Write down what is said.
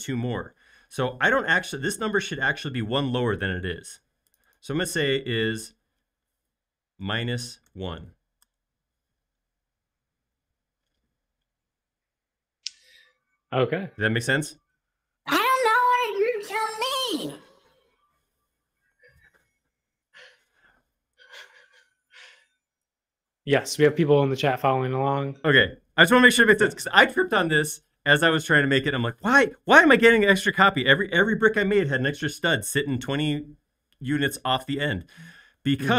2 more. So I don't actually, this number should actually be 1 lower than it is. So I'm going to say is minus 1. Okay. Does that make sense? I don't know what you're telling me. Yes, we have people in the chat following along. Okay. I just want to make sure it makes sense, because I tripped on this as I was trying to make it. I'm like, why am I getting an extra copy? Every brick I made had an extra stud sitting 20 units off the end. Because